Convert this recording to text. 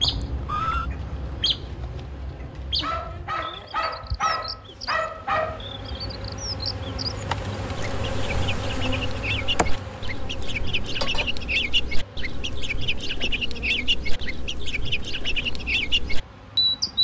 (no speech)